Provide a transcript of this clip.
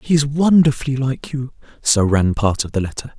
He's wonderfully like you, so ran part of the letter.